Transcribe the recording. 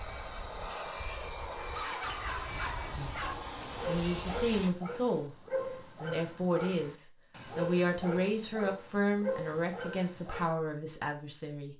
And it is the same with the soul, and therefore it is that we are to raise her up firm and erect against the power of this adversary.